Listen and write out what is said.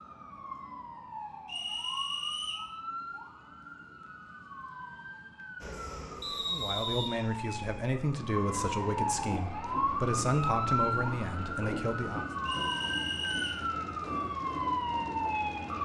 While the old man refused to have anything to do with such a wicked scheme, but his son talked him over in the end, and they killed the ox.